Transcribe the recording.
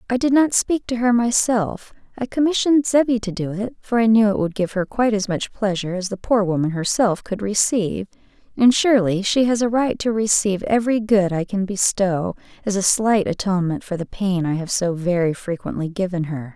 I did not speak to her myself. I commissioned Zebi to do it, for I knew it would give her quite as much pleasure as the poor woman herself could receive, and surely she has a right to receive every good I can bestow as a slight atonement for the pain I have so very frequently given her.